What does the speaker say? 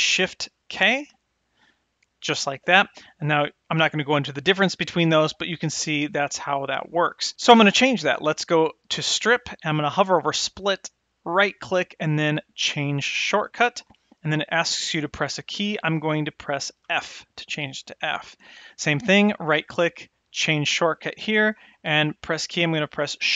Shift K, just like that. And now I'm not going to go into the difference between those, but you can see that's how that works. So I'm going to change that. Let's go to strip. I'm going to hover over split, right click, and then change shortcut. And then it asks you to press a key. I'm going to press F to change to F. Same thing, right click, change shortcut here, and press key. I'm going to press